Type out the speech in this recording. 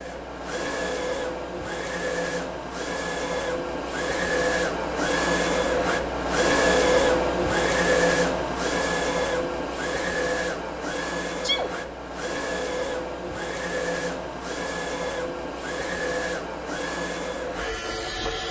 (no speech)